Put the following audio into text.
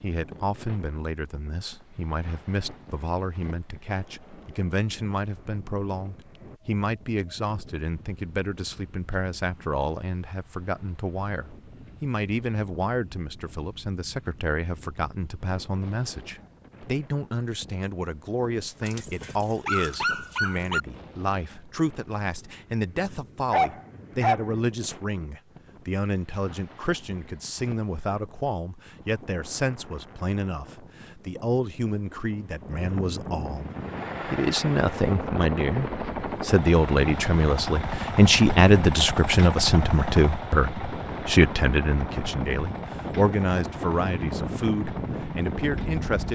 He had often been later than this. He might have missed the volor he meant to catch, the convention might have been prolonged, he might be exhausted and think it better to sleep in Paris after all, and have forgotten to wire. He might even have wired to Mr. Phillips, and the secretary have forgotten to pass on the message. They don't understand what a glorious thing it all is. Humanity, life, truth at last, and the death of folly. They had a religious ring. The unintelligent Christian could sing them without a qualm, yet their sense was plain enough. The old human creed that man was all. "It is nothing, my dear," said the old lady tremulously, and she added the description of a symptom or two. She attended in the kitchen daily, organized varieties of food, and appeared interested